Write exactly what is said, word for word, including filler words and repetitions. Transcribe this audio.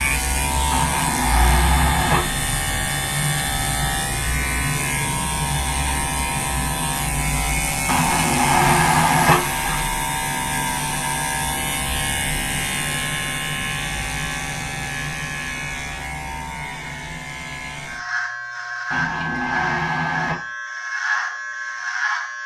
(no speech)